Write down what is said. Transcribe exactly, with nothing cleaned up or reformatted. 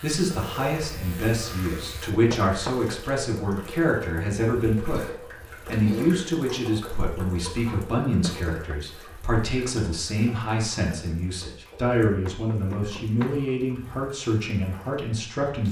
This is the highest and best use to which our so expressive word character has ever been put, and the use to which it is put when we speak of Bunyan's characters partakes of the same high sense and usage. Diary is one of the most humiliating, heart-searching, and heart-instructing